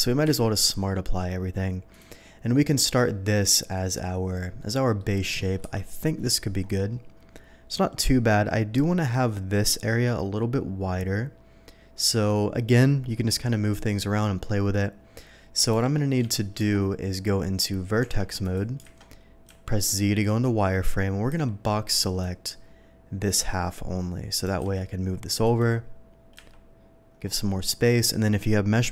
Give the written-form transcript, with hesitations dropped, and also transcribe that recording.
So we might as well just smart apply everything. And we can start this as our base shape. I think this could be good. It's not too bad. I do want to have this area a little bit wider. So again, you can just kind of move things around and play with it. So what I'm going to need to do is go into vertex mode, press Z to go into wireframe, and we're going to box select this half only. So that way I can move this over, give some more space, and then if you have mesh